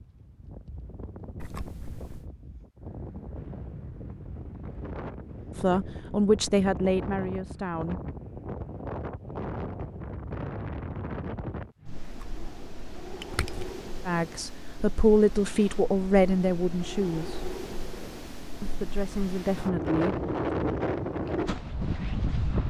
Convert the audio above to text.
On which they had laid Marius down. Bags. Her poor little feet were all red in their wooden shoes. The dressings were definitely